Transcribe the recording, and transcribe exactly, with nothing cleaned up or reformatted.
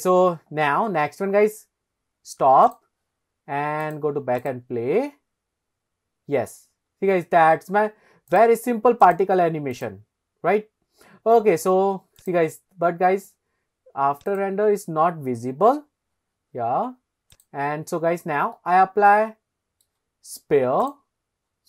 So now next one guys, stop and go to back and play. Yes, see guys, that's my very simple particle animation, right? Okay, so see guys, but guys, after render is not visible. Yeah, and so guys, now I apply sphere.